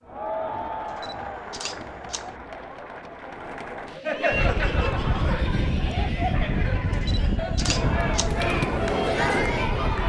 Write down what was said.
(no speech)